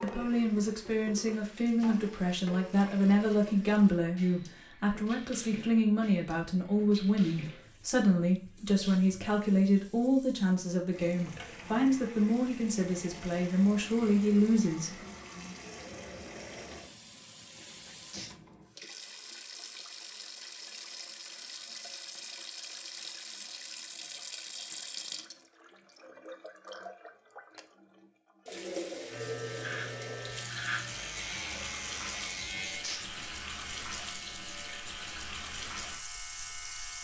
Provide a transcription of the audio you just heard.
Napoleon was experiencing a feeling of depression like that of an ever-lucky gambler who, after recklessly flinging money about and always winning, suddenly, just when he's calculated all the chances of the game, finds that the more he considers his play, the more surely he loses.